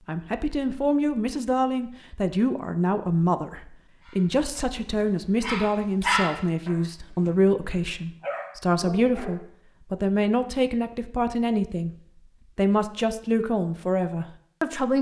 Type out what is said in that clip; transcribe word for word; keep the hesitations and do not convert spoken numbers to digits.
I'm happy to inform you, Missus Darling, that you are now a mother. In just such a tone as Mister Darling himself may have used on the real occasion. Stars are beautiful, but they may not take an active part in anything. They must just look on forever. Troubling